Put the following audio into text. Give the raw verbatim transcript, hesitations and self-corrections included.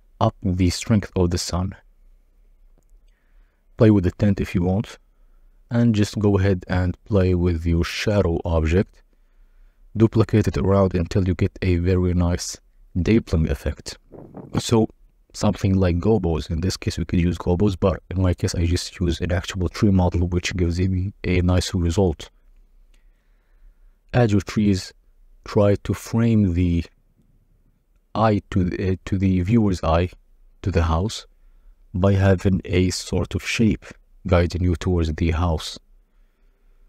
up the strength of the sun. Play with the tint if you want, and just go ahead and play with your shadow object. Duplicate it around until you get a very nice dappling effect. So something like gobos. In this case we could use gobos, but in my case I just use an actual tree model, which gives me a nice result. Add your trees, try to frame the eye to the, uh, to the viewer's eye to the house by having a sort of shape guiding you towards the house.